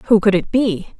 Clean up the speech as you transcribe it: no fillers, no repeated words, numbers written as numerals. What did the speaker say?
Who could it be?